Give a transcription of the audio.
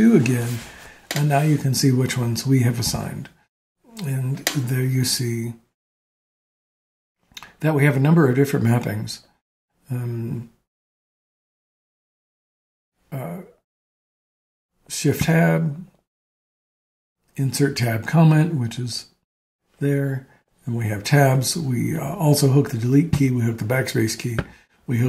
again, and now you can see which ones we have assigned. And there you see that we have a number of different mappings. Shift tab, insert tab comment, which is there, and we have tabs. We also hook the delete key, we hook the backspace key, we hook